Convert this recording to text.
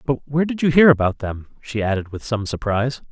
But where did you hear about them?" she added with some surprise.